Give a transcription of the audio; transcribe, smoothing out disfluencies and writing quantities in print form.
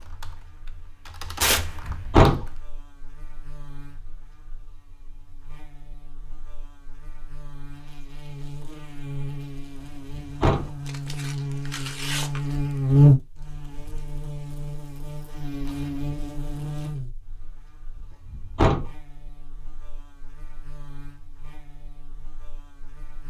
(no speech)